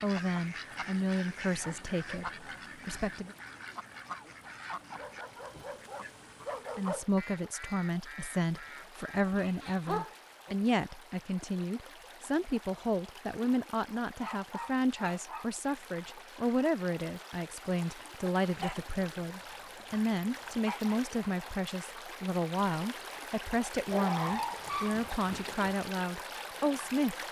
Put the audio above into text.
Oh then, a million curses take it, respective, and the smoke of its torment ascend forever and ever. And yet, I continued, some people hold that women ought not to have the franchise or suffrage or whatever it is, I explained, delighted with the privilege. And then, to make the most of my precious little while, I pressed it warmly, whereupon she cried out loud, "Oh, Smith,